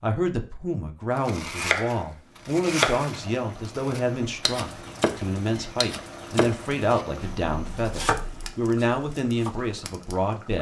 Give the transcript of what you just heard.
I heard the puma growling through the wall, and one of the dogs yelped as though it had been struck to an immense height, and then frayed out like a downed feather. We were now within the embrace of a broad bed